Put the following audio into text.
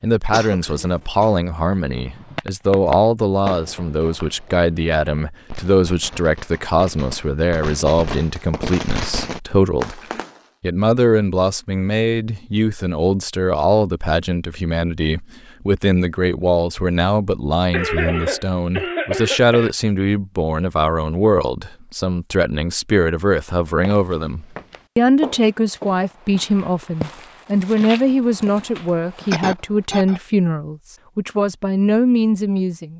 and the patterns was an appalling harmony, as though all the laws from those which guide the atom to those which direct the cosmos were there resolved into completeness, totaled. Yet mother and blossoming maid, youth and oldster, all the pageant of humanity within the great walls were now but lines within the stone, was a shadow that seemed to be born of our own world, some threatening spirit of earth hovering over them. The undertaker's wife beat him often, and whenever he was not at work he had to attend funerals, which was by no means amusing.